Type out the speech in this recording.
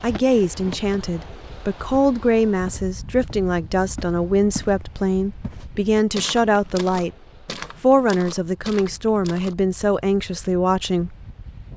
I gazed enchanted, but cold gray masses, drifting like dust on a wind-swept plain, began to shut out the light, forerunners of the coming storm I had been so anxiously watching.